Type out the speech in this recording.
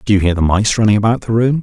Do you hear the mice running about the room?